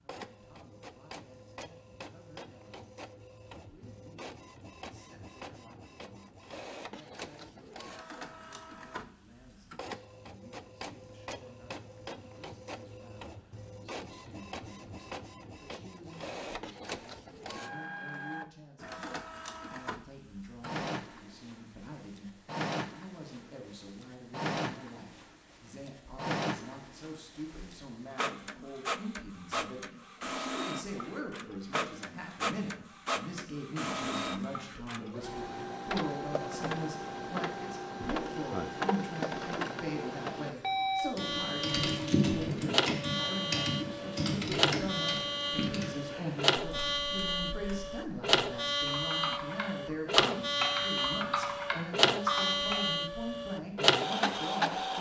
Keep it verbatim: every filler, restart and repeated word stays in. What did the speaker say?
Titan draw to see me, but I didn't. I wasn't ever so wide awake in my life. His Aunt Audrey is not so stupid or so mad at the cold impudence of it. She didn't say a word for as much as a half a minute, and this gave me a chance to nudge Tom and whisper, "Poor old Uncle Silas, why, it's pitiful when you try to keep the baby that way. So hard to keep him awake for an entire night. He wakes up and thinks there's only a little brace done like that thing won't come out of there for three months, and the doctor told him point blank that it wouldn't grow up